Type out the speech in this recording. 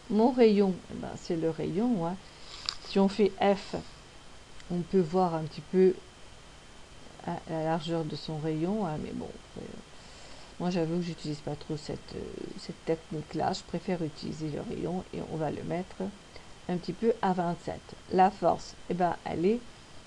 mon rayon, c'est le rayon, hein. Si on fait F, on peut voir un petit peu la largeur de son rayon, hein, mais bon, moi j'avoue que j'utilise pas trop cette technique là, je préfère utiliser le rayon et on va le mettre un petit peu à 27. La force, elle est